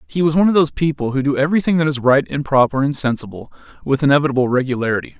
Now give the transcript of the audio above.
He was one of those people who do everything that is right and proper and sensible with inevitable regularity.